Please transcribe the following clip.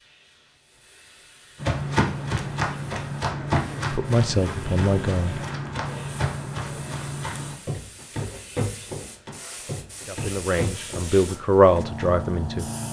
Put myself upon my guard. Up in the range and build a corral to drive them into.